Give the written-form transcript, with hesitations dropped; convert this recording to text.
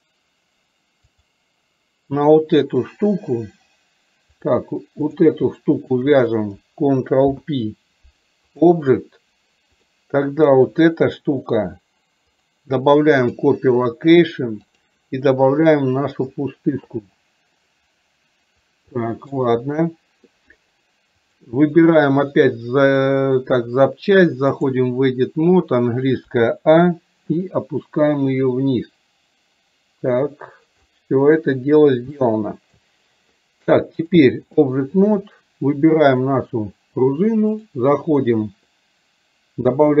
на вот эту штуку. Так, вот эту штуку вяжем Ctrl-P, Object. Тогда вот эта штука добавляем Copy Location и добавляем нашу пустышку. Так, ладно. Выбираем опять запчасть, заходим в Edit Mode, английская А, и опускаем ее вниз. Так, все это дело сделано. Так, теперь Object Mode, выбираем нашу пружину, заходим, добавляем